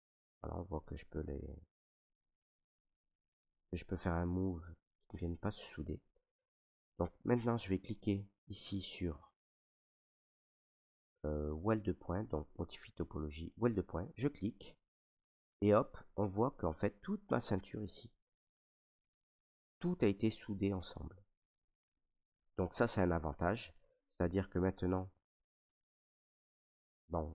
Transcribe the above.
Voilà, on voit que je peux faire un move qui ne vienne pas se souder. Donc maintenant je vais cliquer ici sur Wall de points, donc modifie topologie, Wall de points, je clique et hop, on voit qu'en fait toute ma ceinture ici, tout a été soudé ensemble. Donc ça c'est un avantage, c'est-à-dire que maintenant, bon,